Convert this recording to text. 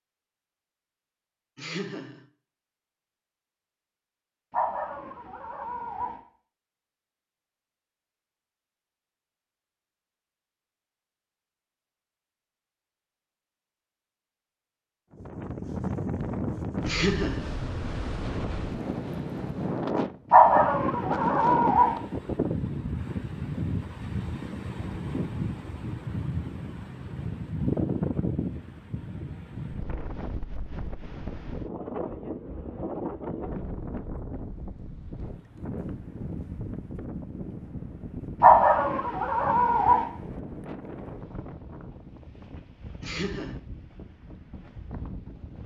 (no speech)